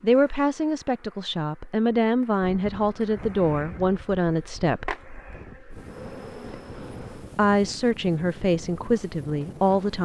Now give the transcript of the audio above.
They were passing a spectacle shop, and Madame Vine had halted at the door, one foot on its step, eyes searching her face inquisitively all the time.